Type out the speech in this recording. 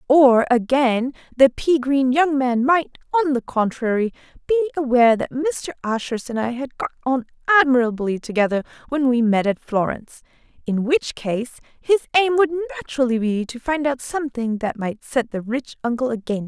Or again, the pea-green young man might, on the contrary, be aware that Mr. Ashurst and I had got on admirably together when we met at Florence, in which case his aim would naturally be to find out something that might set the rich uncle against